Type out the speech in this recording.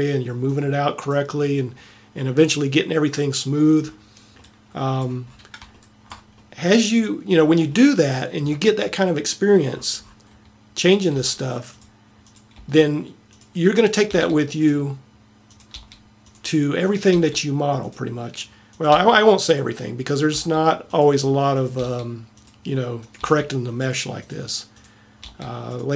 and you're moving it out correctly and eventually getting everything smooth. As you know, when you do that and you get that kind of experience changing this stuff, then you're going to take that with you to everything that you model, pretty much. Well, I won't say everything, because there's not always a lot of, you know, correcting the mesh like this.